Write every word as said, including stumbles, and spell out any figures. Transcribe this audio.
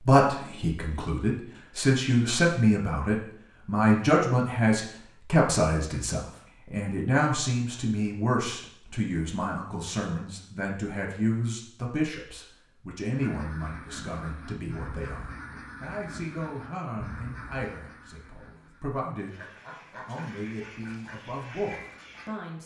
But, he concluded, since you sent me about it, my judgment has capsized itself, and it now seems to me worse to use my uncle's sermons than to have used the bishop's, which anyone might discover to be what they are. I see no harm in either, said Paul, provided only it be above board. Fine,